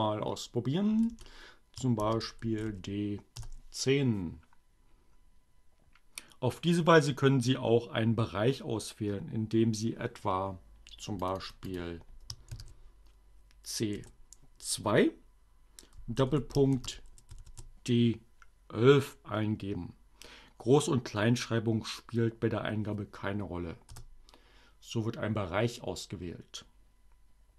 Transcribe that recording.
mal ausprobieren. Zum Beispiel D10. Auf diese Weise können Sie auch einen Bereich auswählen, in dem Sie etwa zum Beispiel C2 Doppelpunkt D11 eingeben. Groß- und Kleinschreibung spielt bei der Eingabe keine Rolle. So wird ein Bereich ausgewählt.